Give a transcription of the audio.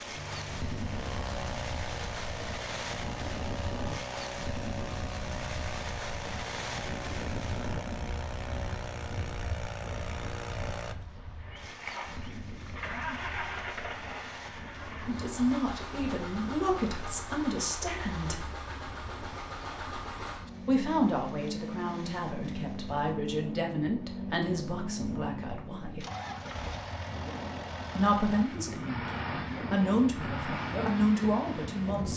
It does not even look at us, understand. We found our way to the Crown Tavern, kept by Richard Devenant and his buxom black-eyed wife. Now Purvenance came there, unknown to her father, unknown to all but to Mons.